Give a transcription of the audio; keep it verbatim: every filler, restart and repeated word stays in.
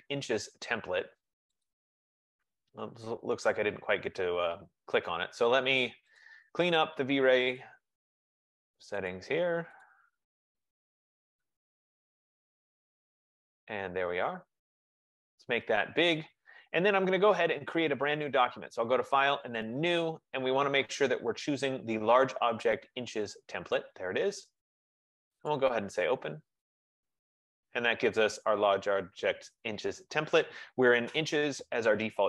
inches template. Well, it looks like I didn't quite get to uh, click on it. So let me clean up the V-Ray settings here. And there we are. Let's make that big. And then I'm going to go ahead and create a brand new document. So I'll go to File and then New. And we want to make sure that we're choosing the large object inches template. There it is. And we'll go ahead and say Open. And that gives us our large object inches template. We're in inches as our default